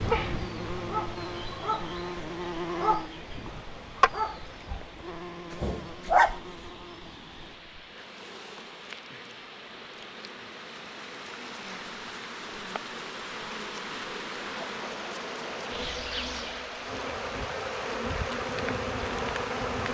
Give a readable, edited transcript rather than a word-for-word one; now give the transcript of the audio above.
(no speech)